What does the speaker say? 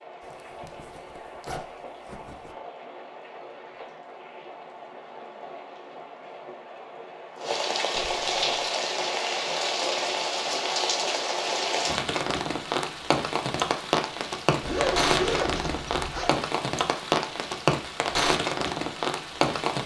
(no speech)